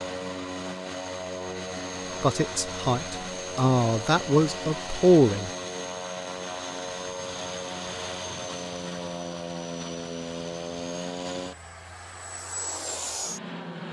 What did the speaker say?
but its height. Ah, that was appalling.